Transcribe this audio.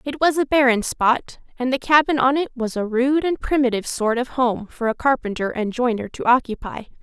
It was a barren spot, and the cabin on it was a rude and primitive sort of home for a carpenter and joiner to occupy.